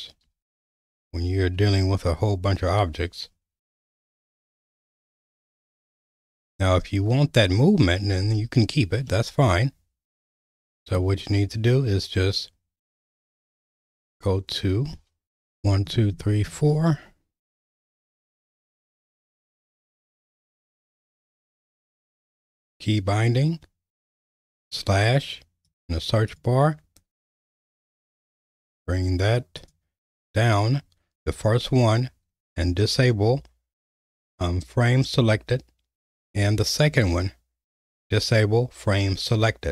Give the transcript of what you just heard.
when you're dealing with a whole bunch of objects. Now, if you want that movement, then you can keep it. That's fine. So what you need to do is just go to 1, 2, 3, 4. Key binding, / in the search bar. Bring that down, the first one, and disable frame selected. And the second one, disable frame selected.